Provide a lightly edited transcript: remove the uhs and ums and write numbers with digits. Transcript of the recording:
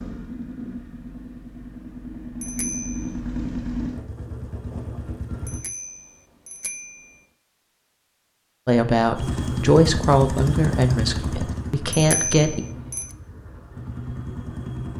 Play about. Joyce crawled under and risked it. We can't get...